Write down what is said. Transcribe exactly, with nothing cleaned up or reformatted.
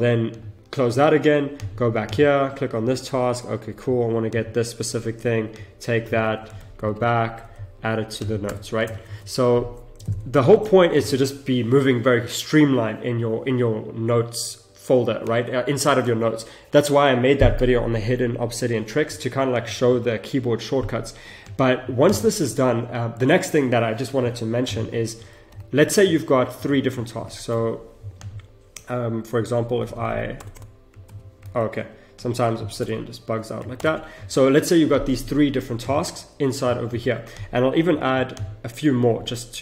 Then close that again, go back here, click on this task. Okay, cool, I want to get this specific thing, take that, go back, add it to the notes, right? So the whole point is to just be moving very streamlined in your in your notes folder, right, uh, inside of your notes. That's why I made that video on the hidden Obsidian tricks, to kind of like show the keyboard shortcuts. But once this is done, uh, the next thing that I just wanted to mention is, let's say you've got three different tasks. So um, for example, if I oh, okay sometimes Obsidian just bugs out like that. So let's say you've got these three different tasks inside over here, and I'll even add a few more just to